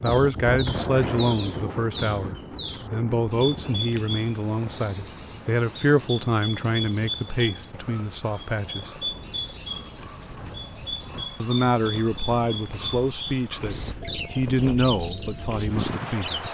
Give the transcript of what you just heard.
Bowers guided the sledge alone for the first hour. Then both Oates and he remained alongside it. They had a fearful time trying to make the pace between the soft patches. "What was the matter?" he replied with a slow speech that he didn't know but thought he must have fainted.